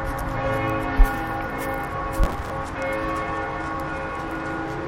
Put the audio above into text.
(no speech)